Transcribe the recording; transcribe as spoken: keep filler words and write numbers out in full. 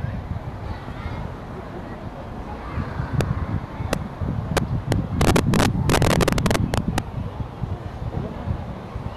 (no speech)